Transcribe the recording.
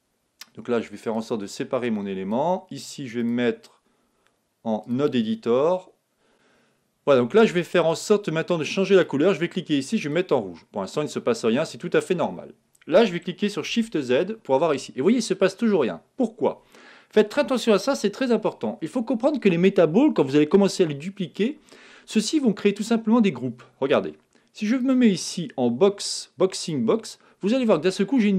Donc là, je vais faire en sorte de séparer mon élément. Ici, je vais me mettre en Node Editor. Voilà, donc là, je vais faire en sorte maintenant de changer la couleur. Je vais cliquer ici, je vais mettre en rouge. Pour l'instant, il ne se passe rien, c'est tout à fait normal. Là, je vais cliquer sur Shift Z pour avoir ici. Et vous voyez, il ne se passe toujours rien. Pourquoi? Faites très attention à ça, c'est très important. Il faut comprendre que les métaballs, quand vous allez commencer à les dupliquer, ceux-ci vont créer tout simplement des groupes. Regardez, si je me mets ici en boxing box, vous allez voir que d'un seul coup, j'ai une